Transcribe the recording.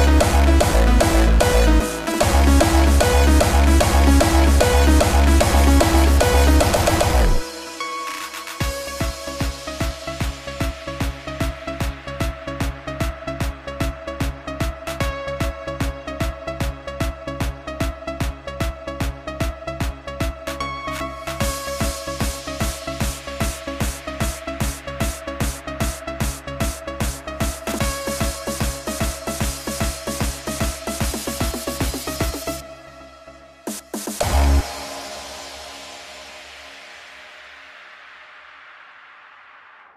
(no speech)